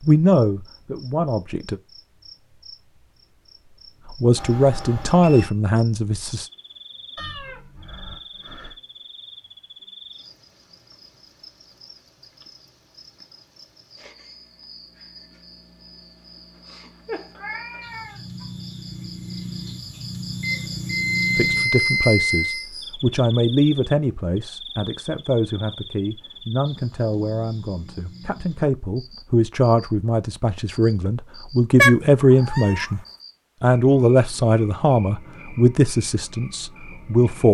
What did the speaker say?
We know that one object was to wrest entirely from the hands of his fixed for different places, which I may leave at any place, and except those who have the key, none can tell where I am gone to. Captain Capel, who is charged with my dispatches for England, will give you every information, and all the left side of the Harmer, with this assistance, will fall.